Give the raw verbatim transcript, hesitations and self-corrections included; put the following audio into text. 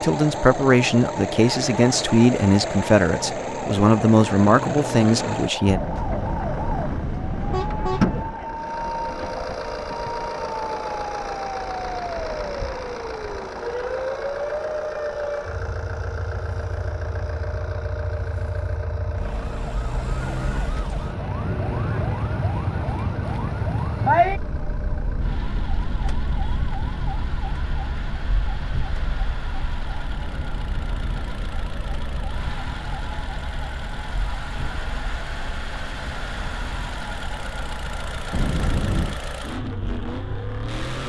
Tilden's preparation of the cases against Tweed and his Confederates was one of the most remarkable things of which he had.